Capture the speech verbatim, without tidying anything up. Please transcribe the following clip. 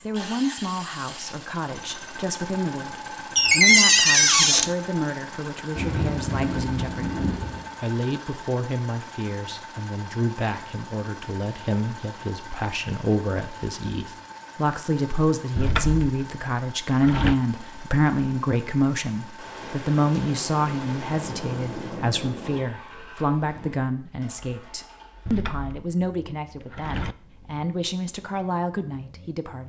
There was one small house or cottage just within the wood, and in that cottage had occurred the murder for which Richard Hare's life was in jeopardy. I laid before him my fears, and then drew back in order to let him get his passion over at his ease. Locksley deposed that he had seen you leave the cottage, gun in hand, apparently in great commotion, that the moment you saw him you hesitated, as from fear, flung back the gun, and escaped. Upon it, it was nobody connected with them, and, wishing Mister Carlyle good night, he departed.